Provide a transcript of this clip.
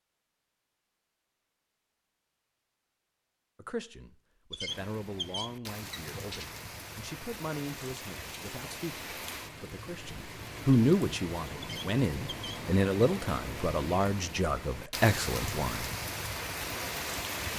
A Christian with a venerable long white beard opened it, and she put money into his hand without speaking. But the Christian, who knew what she wanted, went in, and in a little time brought a large jug of excellent wine.